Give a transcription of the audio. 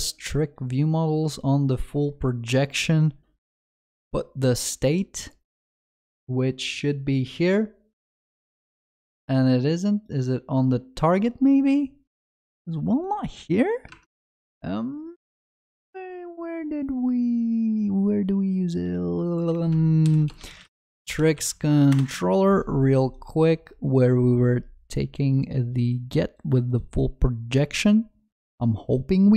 Trick view models on the full projection, but the state, which should be here, and it isn't. Is it on the target maybe? Is one not here? Where do we use it? Tricks controller real quick, where we were taking the get with the full projection. I'm hoping we